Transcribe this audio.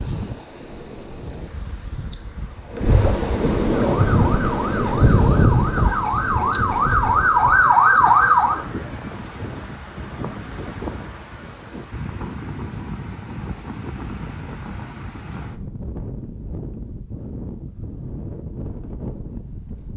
(no speech)